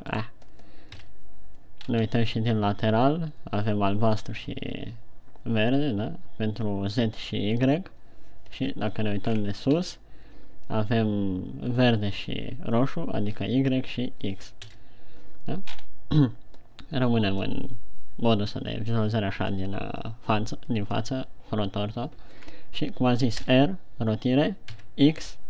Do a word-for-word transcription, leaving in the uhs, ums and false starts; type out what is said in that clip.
Ah. Ne uităm și din lateral, avem albastru și verde, da? Pentru Z și Y. Și dacă ne uităm de sus, avem verde și roșu, adică Y și X. Da? Rămânem în modul ăsta de vizualizare așa din față, din față, front ortho. Și cum am zis, R, rotire, X,